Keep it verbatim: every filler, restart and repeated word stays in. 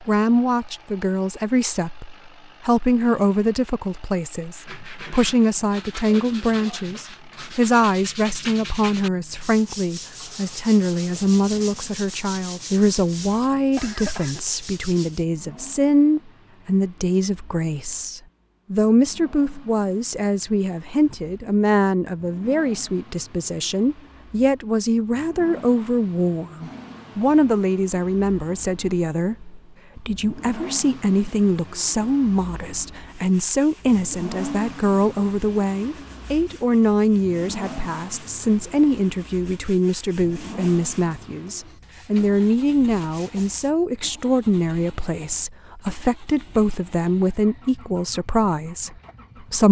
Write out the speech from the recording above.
Ram watched the girl's every step, helping her over the difficult places, pushing aside the tangled branches, his eyes resting upon her as frankly, as tenderly as a mother looks at her child. There is a wide difference between the days of sin and the days of grace. Though Mister Booth was, as we have hinted, a man of a very sweet disposition, yet was he rather overwarm. One of the ladies, I remember, said to the other, "Did you ever see anything look so modest and so innocent as that girl over the way?" Eight or nine years had passed since any interview between Mister Booth and Miss Matthews, and their meeting now in so extraordinary a place affected both of them with an equal surprise.